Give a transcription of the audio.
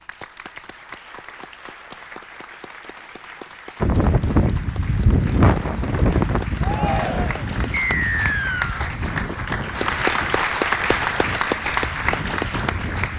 (no speech)